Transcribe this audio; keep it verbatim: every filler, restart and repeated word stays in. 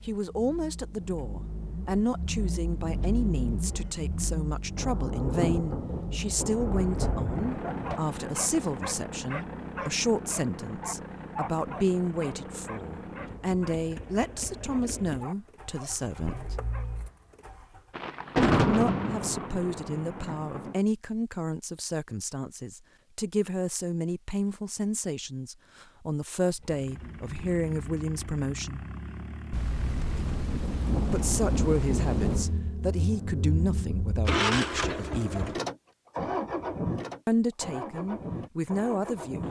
He was almost at the door, and not choosing by any means to take so much trouble in vain, she still went on, after a civil reception, a short sentence about being waited for, and a "let Sir Thomas know" to the servant. I could not have supposed it in the power of any concurrence of circumstances to give her so many painful sensations on the first day of hearing of William's promotion. But such were his habits that he could do nothing without a mixture of evil. Undertaken with no other view